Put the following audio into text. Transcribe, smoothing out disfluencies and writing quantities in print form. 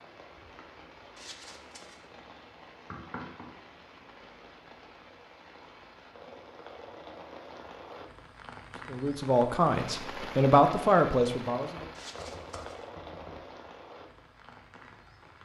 Roots of all kinds. And about the fireplace were bottles.